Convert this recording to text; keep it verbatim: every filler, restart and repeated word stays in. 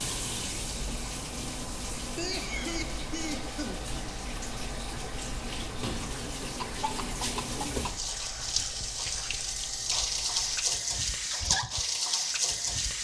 (no speech)